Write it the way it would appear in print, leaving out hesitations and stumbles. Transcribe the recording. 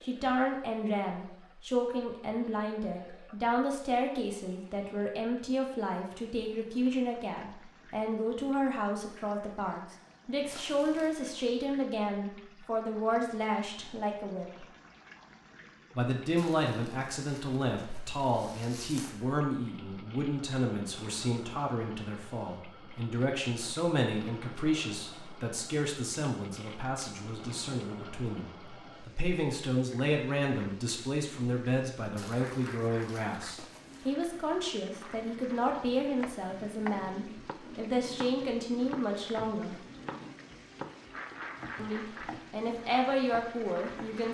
She turned and ran, choking and blinded, down the staircases that were empty of life to take refuge in a cab and go to her house across the parks. Dick's shoulders straightened again, for the words lashed like a whip. By the dim light of an accidental lamp, tall, antique, worm-eaten, wooden tenements were seen tottering to their fall, in directions so many and capricious that scarce the semblance of a passage was discernible between them. The paving stones lay at random, displaced from their beds by the rankly growing grass. He was conscious that he could not bear himself as a man if the strain continued much longer. And if ever you are poor, you can